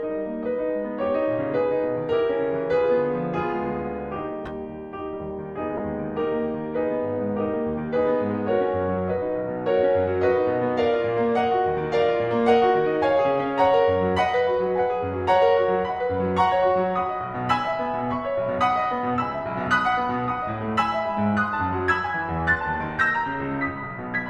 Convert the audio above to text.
(no speech)